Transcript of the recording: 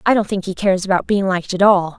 I don't think he cares about being liked at all.